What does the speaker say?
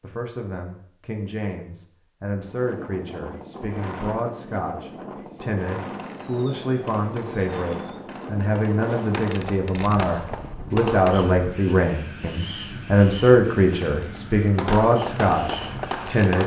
The first of them, King James, an absurd creature, speaking broad Scotch, timid, foolishly fond of favourites, and having none of the dignity of a monarch, lived out a lengthy reign. An absurd creature, speaking broad Scotch, timid,